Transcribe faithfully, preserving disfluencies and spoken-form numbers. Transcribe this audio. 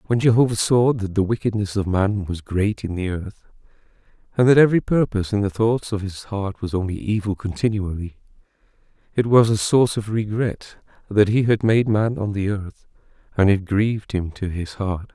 when Jehovah saw that the wickedness of man was great in the earth, and that every purpose in the thoughts of his heart was only evil continually, it was a source of regret that he had made man on the earth, and it grieved him to his heart.